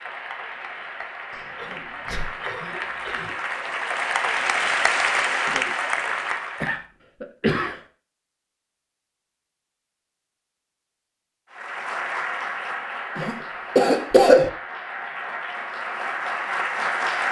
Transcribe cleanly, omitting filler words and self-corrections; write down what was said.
(no speech)